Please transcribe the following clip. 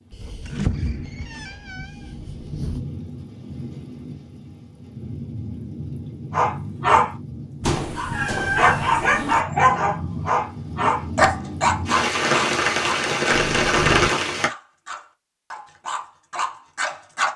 (no speech)